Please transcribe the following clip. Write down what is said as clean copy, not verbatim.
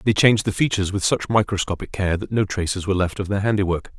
They changed the features with such microscopic care that no traces were left of their handiwork.